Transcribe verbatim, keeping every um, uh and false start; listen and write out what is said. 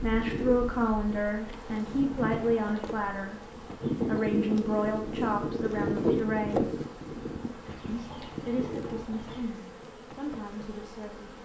mashed through a colander, and heaped lightly on a platter, arranging broiled chops around the puree. It is the Christmas dinner. Sometimes it is served with